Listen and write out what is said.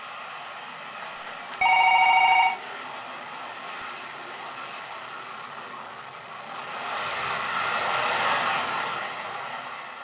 (no speech)